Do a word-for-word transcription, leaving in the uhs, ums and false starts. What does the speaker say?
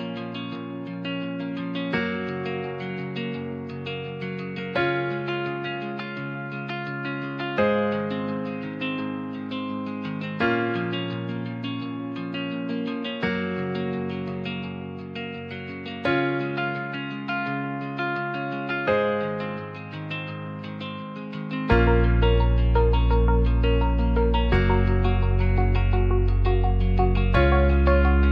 (no speech)